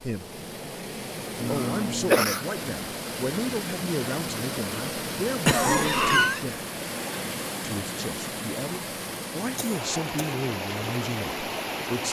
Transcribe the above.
him. Oh, I'm sorting it right now. When they don't have me around to make him laugh, they're going to take care. To his chest, he added, why can't something more rising up? It's